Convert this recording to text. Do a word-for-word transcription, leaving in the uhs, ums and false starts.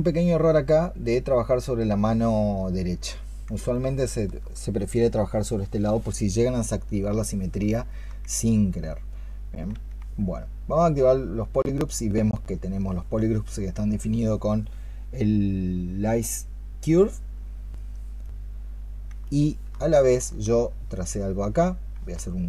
Un pequeño error acá de trabajar sobre la mano derecha. Usualmente se, se prefiere trabajar sobre este lado por si llegan a desactivar la simetría sin querer. Bien. Bueno, vamos a activar los polygroups y vemos que tenemos los polygroups que están definidos con el Lice Curve. Y a la vez yo tracé algo acá. Voy a hacer un